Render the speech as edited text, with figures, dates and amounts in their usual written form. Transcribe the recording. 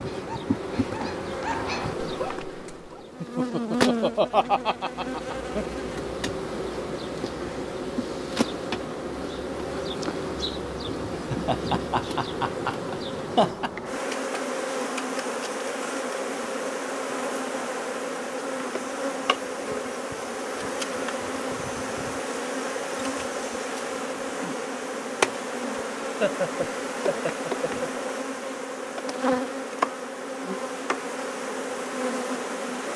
(no speech)